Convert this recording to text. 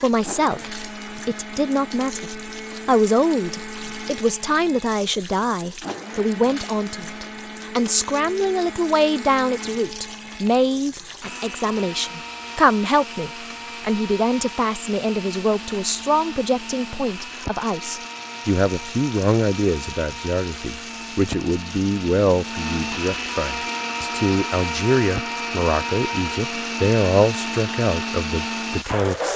For myself, it did not matter. I was old. It was time that I should die. So we went on to it, and scrambling a little way down its route, made an examination. "Come, help me." And he began to fasten the end of his rope to a strong projecting point of ice. "You have a few wrong ideas about geography, which it would be well for you to rectify. To Algeria, Morocco, Egypt, they are all struck out of the Botanic